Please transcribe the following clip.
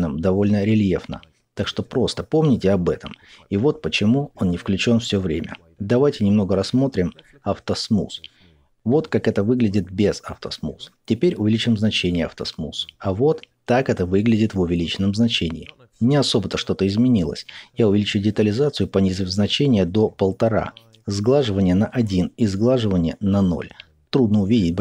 довольно рельефно. Так что просто помните об этом. И вот почему он не включен все время. Давайте немного рассмотрим автосмуз. Вот как это выглядит без автосмуз. Теперь увеличим значение автосмуз. А вот так это выглядит в увеличенном значении. Не особо-то что-то изменилось. Я увеличу детализацию, понизив значение до 1,5. Сглаживание на 1 и сглаживание на 0. Трудно увидеть